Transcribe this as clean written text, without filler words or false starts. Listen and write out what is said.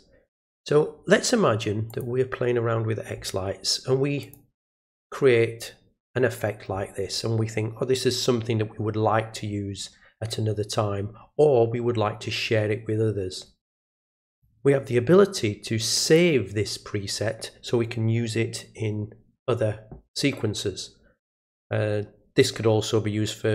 So let's imagine that we're playing around with X lights and we create an effect like this, and we think, oh, this is something that we would like to use at another time, or we would like to share it with others. We have the ability to save this preset so we can use it in other sequences. This could also be used for